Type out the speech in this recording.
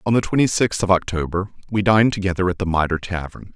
On the 26th of October, we dined together at the Mitre Tavern.